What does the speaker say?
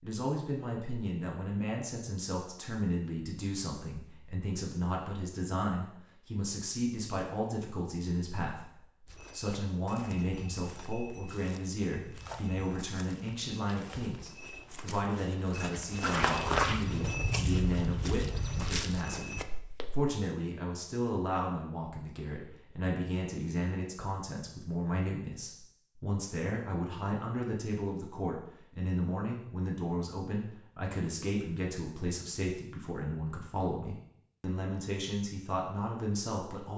It has always been my opinion that when a man sets himself determinedly to do something, and thinks of naught but his design, he must succeed despite all difficulties in his path. Such an one may make himself Pope or Grand Vizier, he may overturn an ancient line of kings, provided that he knows how to seize on the opportunity and be a man of wit and pertinacity. Fortunately, I was still allowed my walk in the garret, and I began to examine its contents with more minuteness. Once there, I would hide under the table of the court, and in the morning, when the door was open, I could escape and get to a place of safety before anyone could follow me. In lamentations he thought not of himself but